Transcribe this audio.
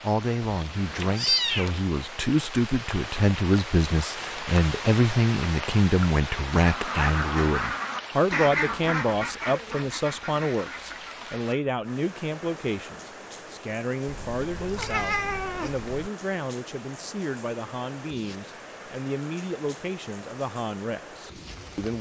All day long he drank till he was too stupid to attend to his business, and everything in the kingdom went to rack and ruin. Hart brought the CAM boss up from the Susquehanna Works and laid out new camp locations, scattering them farther to the south and avoiding ground which had been seared by the Han beams and the immediate locations of the Han wrecks.